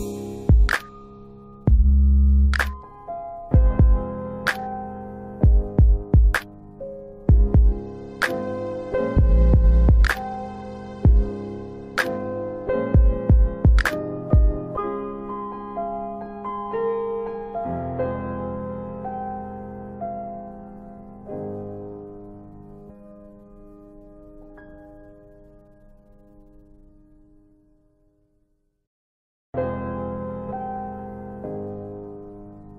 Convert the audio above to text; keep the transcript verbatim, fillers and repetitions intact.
(no speech)